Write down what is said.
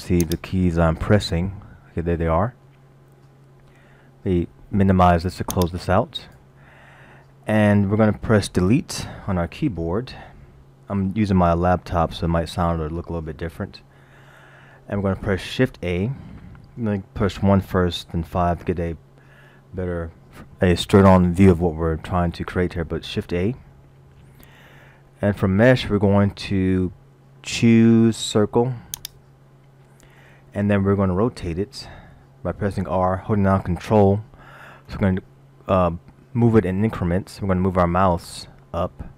see the keys I'm pressing. Okay, there they are. We minimize this to close this out. And we're going to press delete on our keyboard. I'm using my laptop, so it might sound or look a little bit different. And we're going to press Shift A. I'm going to push 1 first, then 5 to get a straight-on view of what we're trying to create here. But Shift A. And from mesh, we're going to choose circle, and then we're going to rotate it by pressing R, holding down Control. So we're going to move it in increments. We're going to move our mouse up